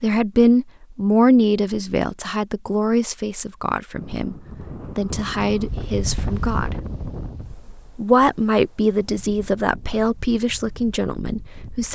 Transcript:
There had been more need of his veil to hide the glorious face of God from him than to hide his from God. What might be the disease of that pale, peevish-looking gentleman who